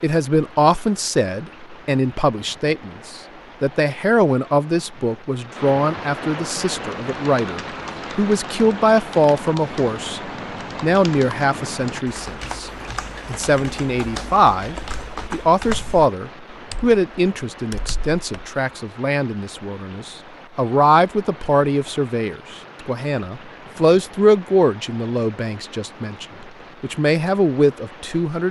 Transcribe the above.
It has been often said, and in published statements, that the heroine of this book was drawn after the sister of its writer, who was killed by a fall from a horse now near half a century since. In 1785, the author's father, who had an interest in extensive tracts of land in this wilderness, arrived with a party of surveyors. Susquehanna flows through a gorge in the low banks just mentioned, which may have a width of 200